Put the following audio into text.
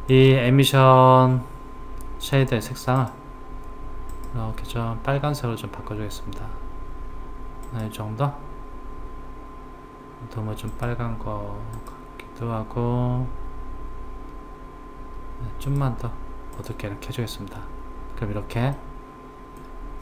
이 에미션 쉐이드의 색상을 이렇게 좀 빨간색으로 좀 바꿔주겠습니다. 이 정도? 너무 좀 빨간 거 같기도 하고, 좀만 더 어둡게 이렇게 해주겠습니다. 그럼 이렇게